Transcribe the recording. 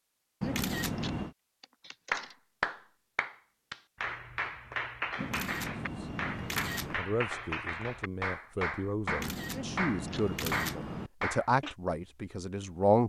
Paderewski is not a mere virtuoso. She is good at Rosenborg, and to act right because it is wrong